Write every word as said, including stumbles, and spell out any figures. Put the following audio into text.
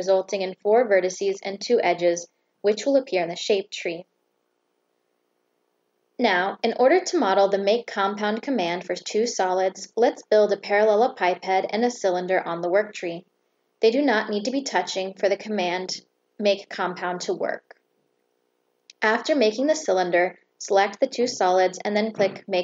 resulting in four vertices and two edges, which will appear in the shape tree. Now, in order to model the make compound command for two solids, let's build a parallelepiped and a cylinder on the work tree. They do not need to be touching for the command make compound to work. After making the cylinder, select the two solids and then click Make